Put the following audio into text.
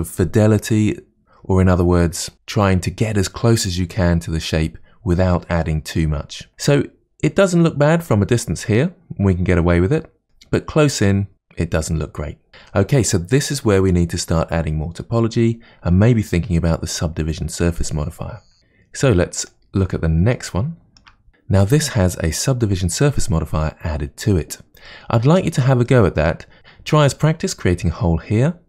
fidelity, or in other words, trying to get as close as you can to the shape without adding too much. So it doesn't look bad from a distance here, we can get away with it, but close in, it doesn't look great. Okay, so this is where we need to start adding more topology and maybe thinking about the subdivision surface modifier. So let's look at the next one. Now this has a subdivision surface modifier added to it. I'd like you to have a go at that. Try as practice creating a hole here